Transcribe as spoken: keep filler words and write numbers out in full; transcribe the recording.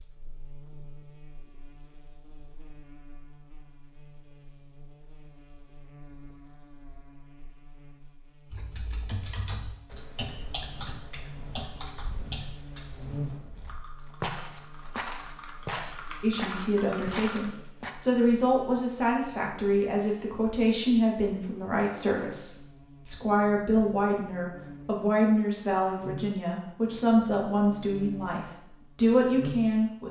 he had undertaken, so the result was as satisfactory as if the quotation had been from the right service. Squire Bill Widener, of Widener's Valley, Virginia, which sums up one's doing in life: do what you can with